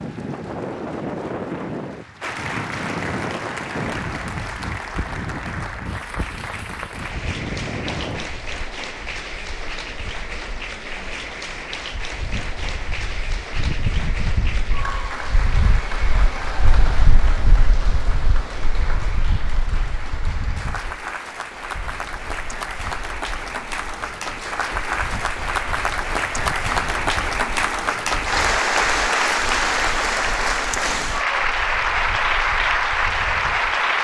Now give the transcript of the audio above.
(no speech)